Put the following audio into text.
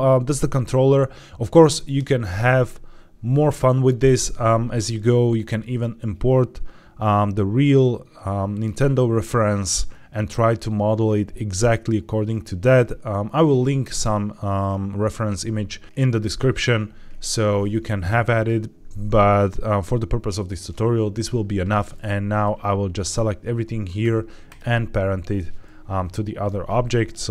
That's the controller. Of course, you can have more fun with this as you go. You can even import the real Nintendo reference and try to model it exactly according to that. I will link some reference image in the description so you can have at it, but for the purpose of this tutorial this will be enough. And now I will just select everything here and parent it to the other object. So